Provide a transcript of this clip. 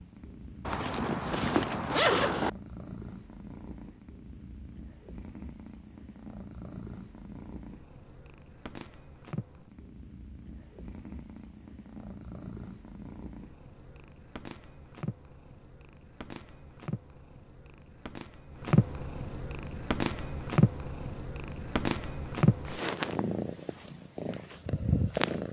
(no speech)